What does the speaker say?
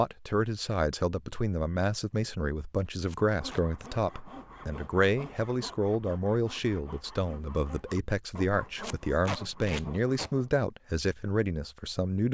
turreted sides held up between them a mass of masonry with bunches of grass growing at the top, and a gray, heavily scrolled armorial shield of stone above the apex of the arch, with the arms of Spain nearly smoothed out as if in readiness for some new